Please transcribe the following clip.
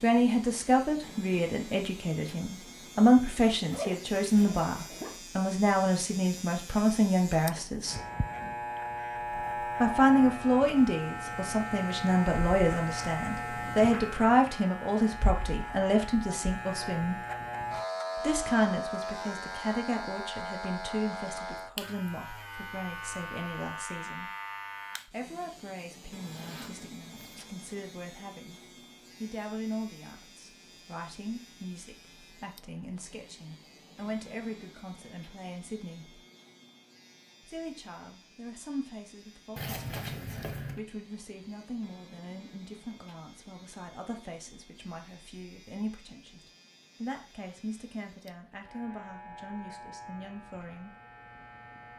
Granny had discovered, reared and educated him. Among professions he had chosen the bar, and was now one of Sydney's most promising young barristers. By finding a flaw in deeds, or something which none but lawyers understand, they had deprived him of all his property and left him to sink or swim. This kindness was because the Kattegat orchard had been too infested with codlin moth for Granny to save any last season. Everard Gray's opinion on artistic knowledge was considered worth having. He dabbled in all the arts, writing, music, acting and sketching, and went to every good concert and play in Sydney. Silly child, there are some faces with faultless features, which would receive nothing more than an indifferent glance while beside other faces which might have few, if any, pretensions. In that case, Mr. Camperdown, acting on behalf of John Eustace and young Florine,